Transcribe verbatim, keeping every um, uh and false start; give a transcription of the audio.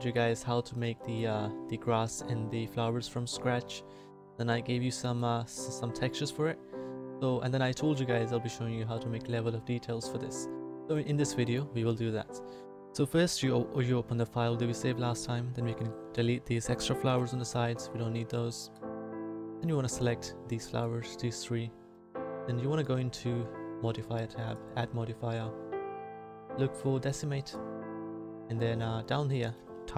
you guys how to make the uh, the grass and the flowers from scratch. Then I gave you some uh, some textures for it. So and then I told you guys I'll be showing you how to make level of details for this. So in this video we will do that. So first you you open the file that we saved last time. Then we can delete these extra flowers on the sides. We don't need those. Then you want to select these flowers, these three. Then you want to go into Modifier tab, Add Modifier. Look for Decimate, and then uh, down here